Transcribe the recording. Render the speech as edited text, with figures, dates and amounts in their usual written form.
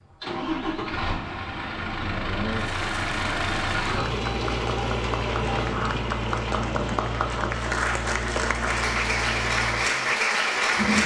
(no speech)